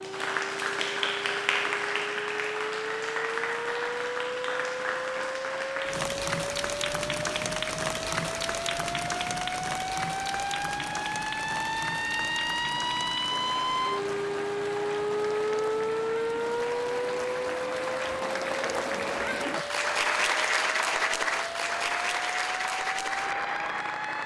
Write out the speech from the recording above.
(no speech)